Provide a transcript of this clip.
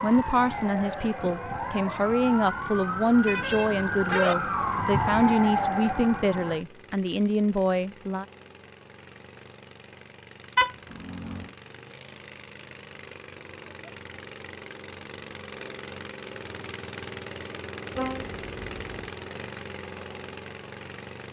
When the parson and his people came hurrying up full of wonder, joy, and goodwill, they found Eunice weeping bitterly, and the Indian boy lying.